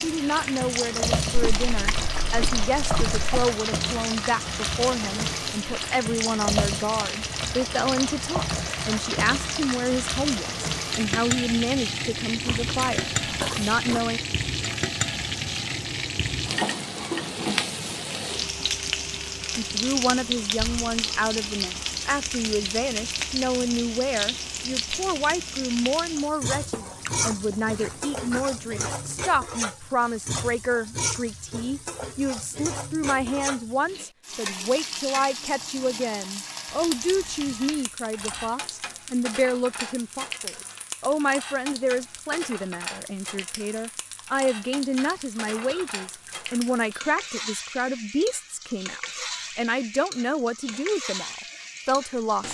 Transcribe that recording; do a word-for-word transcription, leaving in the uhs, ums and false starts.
He did not know where to look for a dinner, as he guessed that the crow would have flown back before him and put everyone on their guard. They fell into talk, and she asked him where his home was, and how he had managed to come through the fire, not knowing... He threw one of his young ones out of the nest. After you had vanished, no one knew where, your poor wife grew more and more wretched, and would neither eat nor drink. "Stop, you promise breaker," shrieked he. "You have slipped through my hands once, but wait till I catch you again." "Oh, do choose me," cried the fox, and the bear looked at him thoughtfully. "Oh, my friend, there is plenty the matter," answered Peter. "I have gained a nut as my wages, and when I cracked it, this crowd of beasts came out, and I don't know what to do with them all." Felt her loss